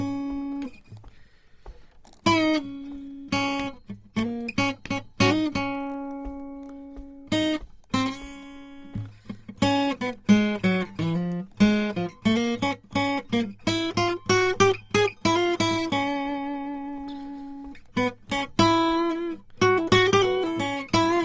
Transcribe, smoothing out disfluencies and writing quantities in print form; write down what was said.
(no speech)